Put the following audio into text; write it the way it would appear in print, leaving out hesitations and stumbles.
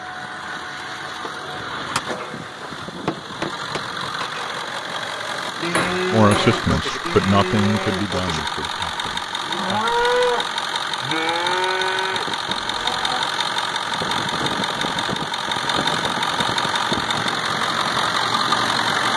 More assistance, but nothing could be done with this.